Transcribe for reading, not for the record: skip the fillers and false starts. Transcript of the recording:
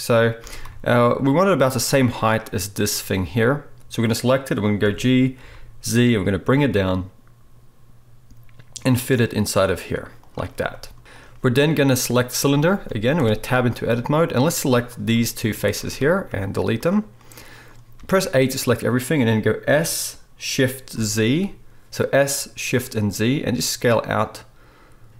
So we want it about the same height as this thing here. So we're going to select it, we're going to go G, Z, and we're going to bring it down and fit it inside of here, like that. We're then going to select cylinder. Again, we're going to tab into edit mode, and let's select these two faces here and delete them. Press A to select everything, and then go S, Shift, Z. So S, Shift, and Z, and just scale out